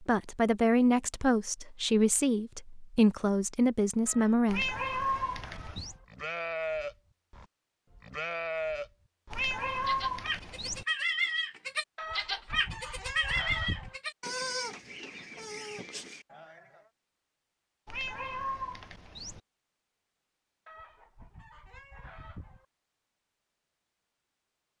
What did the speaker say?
But by the very next post she received, enclosed in a business memorandum,